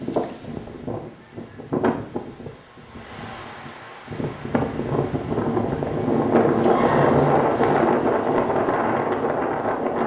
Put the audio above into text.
(no speech)